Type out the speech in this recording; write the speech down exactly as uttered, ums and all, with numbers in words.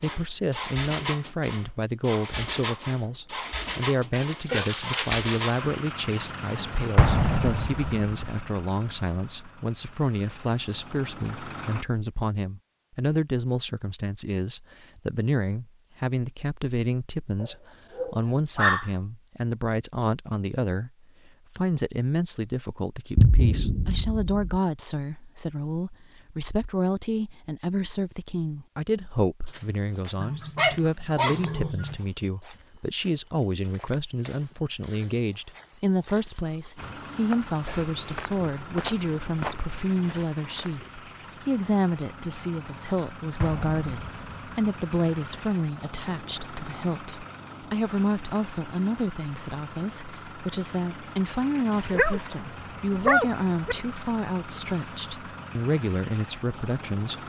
They persist in not being frightened by the gold and silver camels, and they are banded together to defy the elaborately chased ice pails. Thus he begins after a long silence, when Sophronia flashes fiercely and turns upon him. Another dismal circumstance is, that Veneering, having the captivating Tiphins on one side of him and the bride's aunt on the other, finds it immensely difficult to keep the peace. "I shall adore God, sir," said Raoul, "respect royalty, and ever serve the king." "I did hope," Veneering goes on, "to have had Lady Tiphins to meet you, but she is always in request and is unfortunately engaged." In the first place, he himself furbished a sword, which he drew from its perfumed leather sheath. He examined it to see if its hilt was well guarded, and if the blade was firmly attached to the hilt. "I have remarked also another thing," said Athos, "which is that, in firing off your pistol, you hold your arm too far outstretched." Irregular in its reproductions,